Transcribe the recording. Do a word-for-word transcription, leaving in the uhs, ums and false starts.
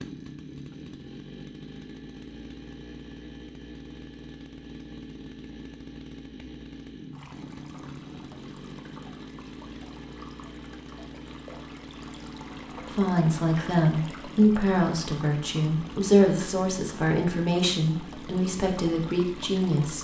Fawns like them, in perils to virtue, observe the sources of our information in respect to the Greek genius,